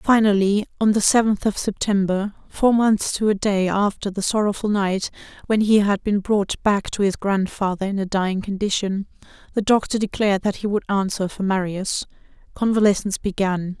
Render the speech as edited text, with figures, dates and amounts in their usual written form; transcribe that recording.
Finally, on the 7th of September, 4 months to a day after the sorrowful night when he had been brought back to his grandfather in a dying condition, the doctor declared that he would answer for Marius. Convalescence began.